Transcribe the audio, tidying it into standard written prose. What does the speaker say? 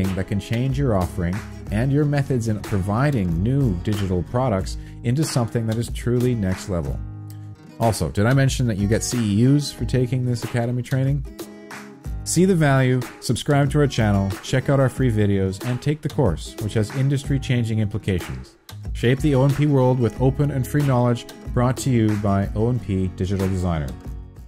that can change your offering and your methods in providing new digital products into something that is truly next level. Also, did I mention that you get CEUs for taking this Academy training? See the value, subscribe to our channel, check out our free videos, and take the course, which has industry-changing implications. Shape the O&P world with open and free knowledge, brought to you by O&P Digital Designer.